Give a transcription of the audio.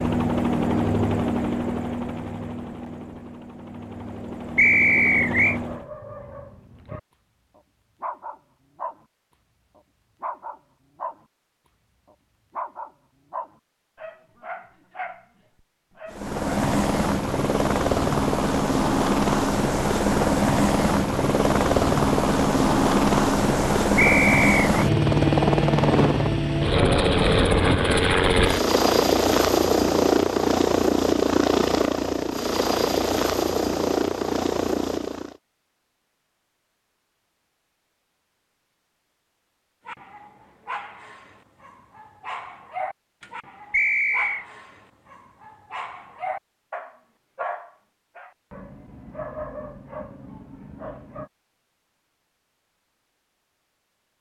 (no speech)